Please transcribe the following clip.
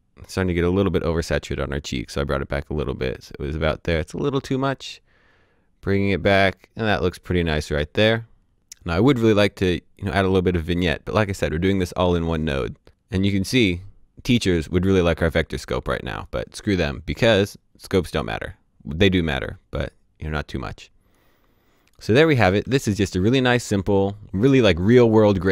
It's starting to get a little bit oversaturated on our cheek, so I brought it back a little bit. So it was about there. It's a little too much. Bringing it back, and that looks pretty nice right there. Now I would really like to, add a little bit of vignette, but like I said, we're doing this all in one node. And you can see teachers would really like our vector scope right now, but screw them, because scopes don't matter. They do matter, but not too much. So there we have it. This is just a really nice, simple, really like real world